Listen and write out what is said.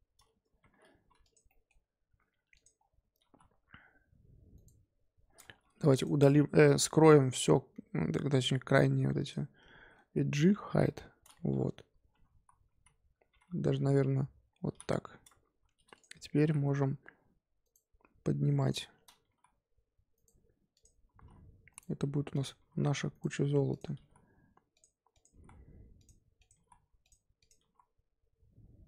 Давайте удалим, скроем все, точнее крайние вот эти edge, height, вот. Даже, наверное, вот так. Теперь можем поднимать. Это будет у нас наша куча золота.